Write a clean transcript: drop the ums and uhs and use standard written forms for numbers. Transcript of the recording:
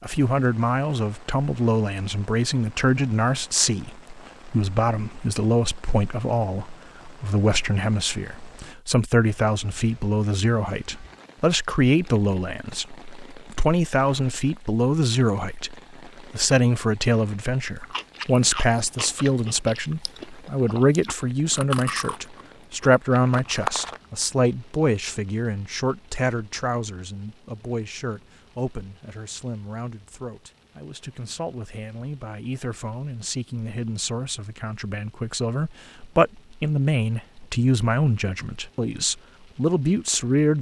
A few hundred miles of tumbled lowlands embracing the turgid Nares Sea, whose bottom is the lowest point of all of the Western Hemisphere, some 30,000 feet below the zero height. Let us create the lowlands. 20,000 feet below the zero height, the setting for a tale of adventure. Once past this field inspection, I would rig it for use under my shirt, strapped around my chest, a slight boyish figure in short tattered trousers and a boy's shirt, open at her slim, rounded throat. I was to consult with Hanley by etherphone in seeking the hidden source of the contraband quicksilver, but, in the main, to use my own judgment. Please. Little Buttes reared